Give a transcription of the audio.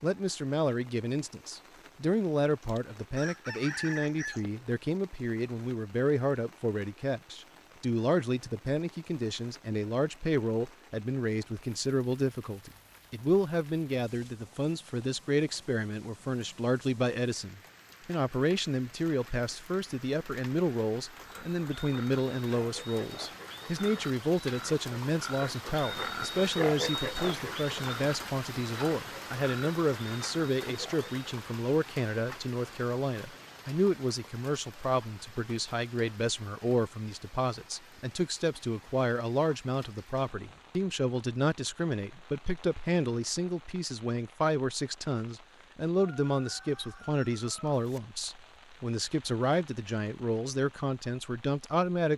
Let Mr. Mallory give an instance. During the latter part of the Panic of 1893, there came a period when we were very hard up for ready cash. Due largely to the panicky conditions, and a large payroll had been raised with considerable difficulty. It will have been gathered that the funds for this great experiment were furnished largely by Edison. In operation, the material passed first at the upper and middle rolls, and then between the middle and lowest rolls. His nature revolted at such an immense loss of power, especially as he proposed the crushing of vast quantities of ore. I had a number of men survey a strip reaching from Lower Canada to North Carolina. I knew it was a commercial problem to produce high-grade Bessemer ore from these deposits, and took steps to acquire a large amount of the property. The steam shovel did not discriminate, but picked up handily single pieces weighing 5 or 6 tons, and loaded them on the skips with quantities of smaller lumps. When the skips arrived at the giant rolls, their contents were dumped automatically